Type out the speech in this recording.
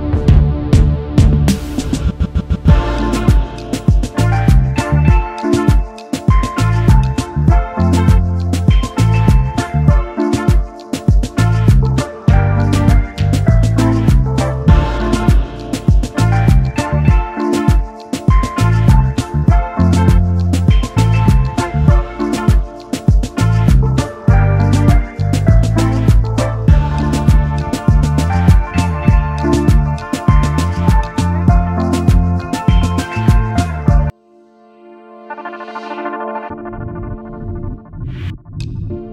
(no speech)